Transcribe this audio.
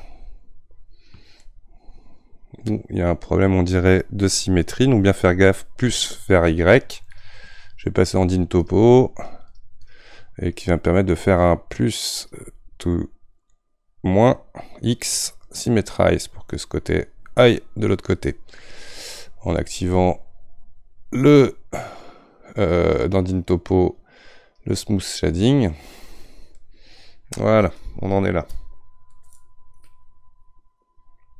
Il y a un problème, on dirait, de symétrie, donc bien faire gaffe, plus faire Y. Je vais passer en din topo, et qui va me permettre de faire un plus tout moins X symmetrize, pour que ce côté aille de l'autre côté. En activant le dans din topo, le smooth shading. Voilà, on en est là.